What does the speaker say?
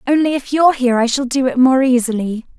Only if you're here I shall do it more easily.